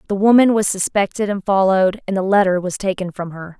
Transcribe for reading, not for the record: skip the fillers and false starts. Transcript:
The woman was suspected and followed, and the letter was taken from her.